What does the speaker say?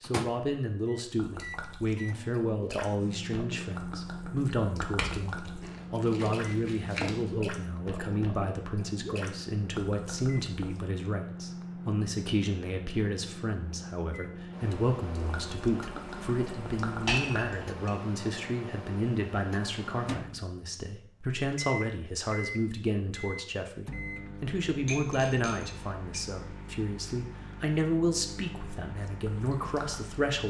So Robin and little Stutely, waving farewell to all these strange friends, moved on towards Gimli. Although Robin really had little hope now of coming by the prince's grace into what seemed to be but his rights. On this occasion they appeared as friends, however, and welcomed ones to boot, for it had been no matter that Robin's history had been ended by Master Carfax on this day. Perchance already his heart has moved again towards Geoffrey, and who shall be more glad than I to find this so? Curiously, I never will speak with that man again, nor cross the threshold